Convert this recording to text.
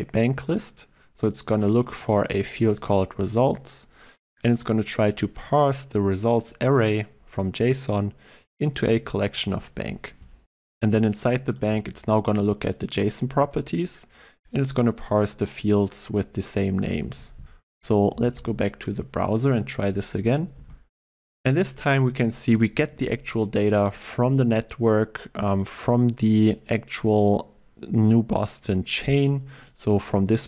bank list. So it's going to look for a field called results, and it's going to try to parse the results array from JSON into a collection of bank. And then inside the bank, it's now going to look at the JSON properties, and it's going to parse the fields with the same names. So let's go back to the browser and try this again. And this time we can see we get the actual data from the network, from the actual New Boston chain. So from this